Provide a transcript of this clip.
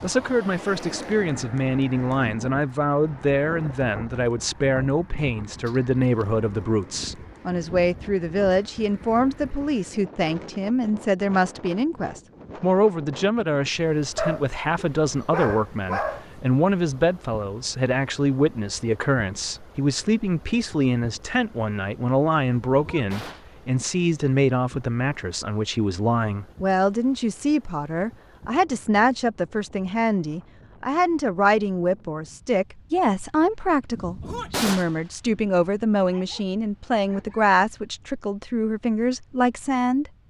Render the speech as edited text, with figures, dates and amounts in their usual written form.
Thus occurred my first experience of man-eating lions, and I vowed there and then that I would spare no pains to rid the neighborhood of the brutes. On his way through the village, he informed the police, who thanked him and said there must be an inquest. Moreover, the Jem'Hadar shared his tent with 6 other workmen, and one of his bedfellows had actually witnessed the occurrence. He was sleeping peacefully in his tent one night when a lion broke in and seized and made off with the mattress on which he was lying. Well, didn't you see, Potter? I had to snatch up the first thing handy. I hadn't a riding whip or stick. Yes, I'm practical, she murmured, stooping over the mowing machine and playing with the grass which trickled through her fingers like sand.